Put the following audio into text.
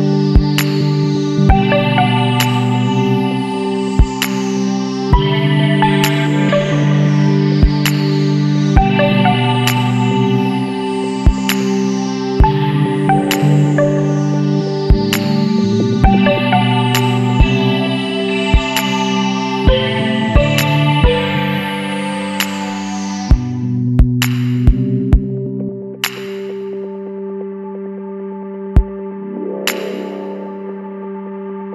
(no speech)